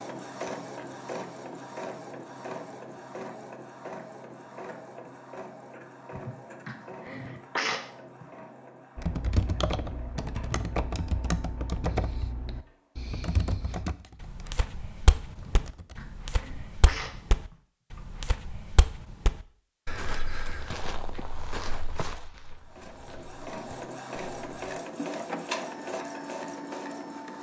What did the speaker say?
(no speech)